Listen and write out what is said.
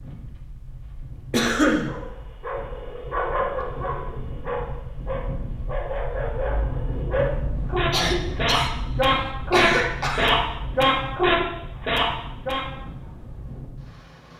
(no speech)